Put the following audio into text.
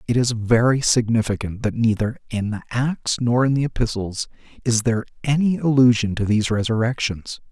it is very significant that neither in the Acts nor in the epistles is there any allusion to these resurrections.